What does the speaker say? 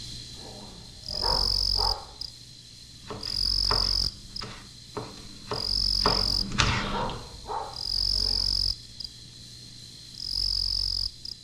(no speech)